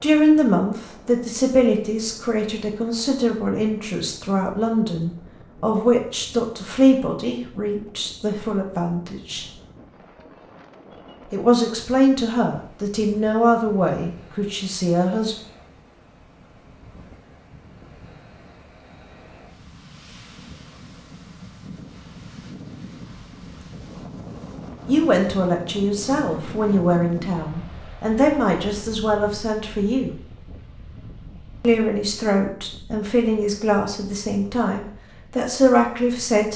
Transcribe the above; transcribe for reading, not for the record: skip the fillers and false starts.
During the month, the disabilities created a considerable interest throughout London, of which Dr. Fleabody reaped the full advantage. It was explained to her that in no other way could she see her husband. You went to a lecture yourself when you were in town, and they might just as well have sent for you. Clearing his throat and filling his glass at the same time, that Sir Ratcliffe said